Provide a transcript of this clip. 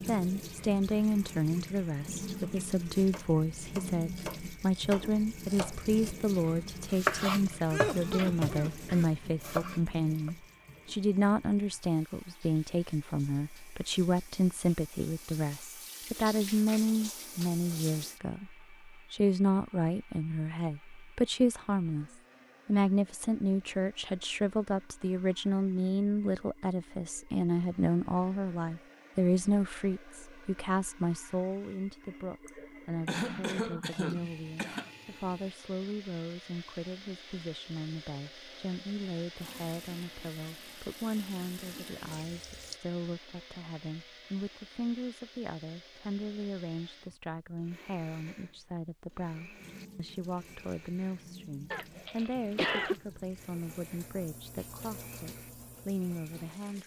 Then, standing and turning to the rest, with a subdued voice, he said, "My children, it has pleased the Lord to take to himself your dear mother and my faithful companion." She did not understand what was being taken from her, but she wept in sympathy with the rest. But that is many, many years ago. She is not right in her head, but she is harmless. The magnificent new church had shriveled up to the original mean little edifice Anna had known all her life. There is no Fritz. You cast my soul into the brook, and I was carried over the mill wheel. The father slowly rose and quitted his position on the bed, gently laid the head on the pillow, put one hand over the eyes that still looked up to heaven, and with the fingers of the other, tenderly arranged the straggling hair on each side of the brow, as she walked toward the mill stream. And there she took her place on the wooden bridge that crossed it, leaning over the handrail.